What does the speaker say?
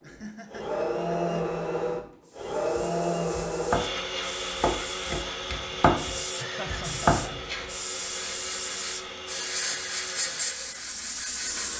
(no speech)